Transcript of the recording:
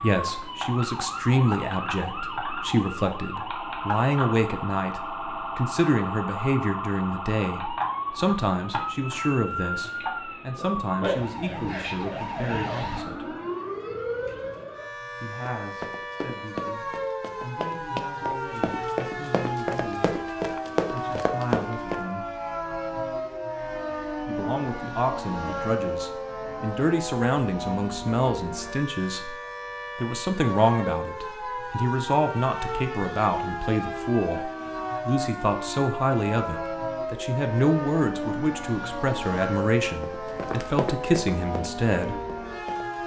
Yes, she was extremely abject, she reflected, lying awake at night, considering her behavior during the day. Sometimes she was sure of this, and sometimes she was equally sure of the very opposite. He has, said Lucy. Indeed, he has already, and she smiled up at him. You belong with the oxen and the drudges, in dirty surroundings among smells and stenches. There was something wrong about it, and he resolved not to caper about and play the fool. Lucy thought so highly of it that she had no words with which to express her admiration, and fell to kissing him instead.